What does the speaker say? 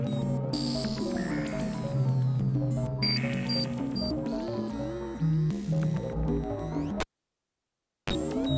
(no speech)